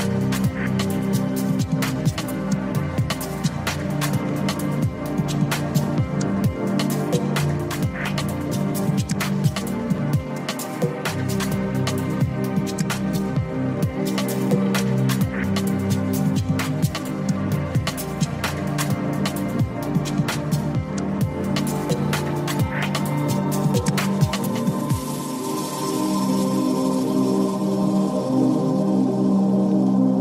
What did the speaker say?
(no speech)